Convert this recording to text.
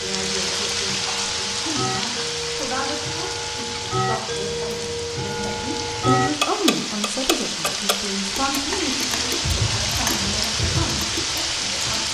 on Saturday.